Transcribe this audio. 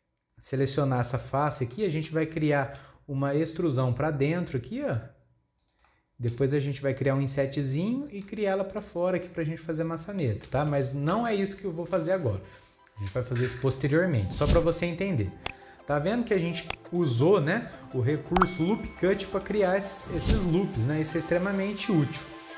selecionar essa face aqui, a gente vai criar uma extrusão para dentro aqui, ó. Depois a gente vai criar um insetzinho e criar ela para fora aqui para a gente fazer a maçaneta, tá? Mas não é isso que eu vou fazer agora. A gente vai fazer isso posteriormente, só para você entender. Tá vendo que a gente usou, né, o recurso Loop Cut para criar esses loops, né? Isso é extremamente útil.